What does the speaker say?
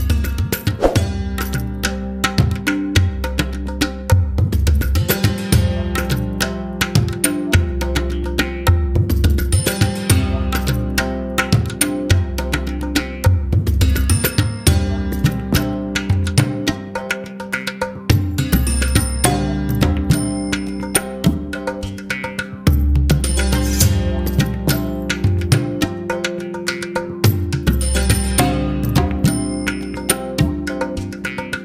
(no speech)